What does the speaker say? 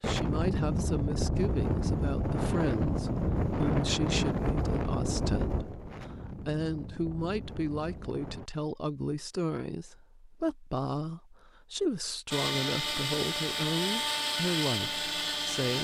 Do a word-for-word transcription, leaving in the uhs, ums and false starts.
She might have some misgivings about the friends whom she should meet in Ostend, and who might be likely to tell ugly stories. But bah, she was strong enough to hold her own, her life, say